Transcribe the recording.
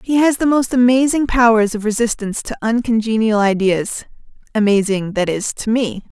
He has the most amazing powers of resistance to uncongenial ideas. Amazing, that is, to me.